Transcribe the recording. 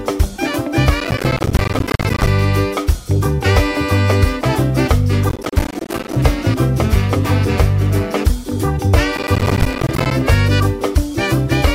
(no speech)